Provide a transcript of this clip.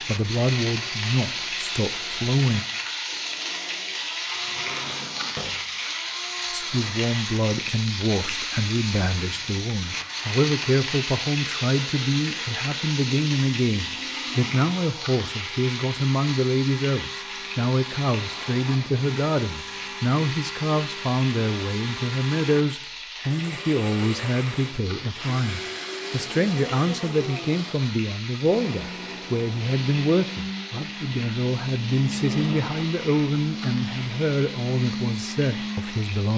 but the blood would not stop flowing. With warm blood and washed and rebandaged the wound. However careful Pahom tried to be, it happened again and again. Yet now a horse of his got among the lady's oats, now a cow strayed into her garden, now his calves found their way into her meadows, and he always had to pay a fine. The stranger answered that he came from beyond the Volga, where he had been working, but the devil had been sitting behind the oven and had heard all that was said of his belongings.